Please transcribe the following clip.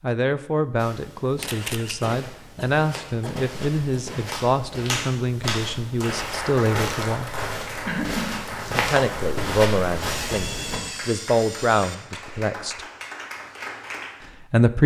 I therefore bound it closely to his side, and asked him if in his exhausted and trembling condition he was still able to walk. Mechanically he roamed around the clink, but his bald brow was perplexed. And the